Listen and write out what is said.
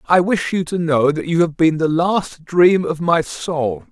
I wish you to know that you have been the last dream of my soul.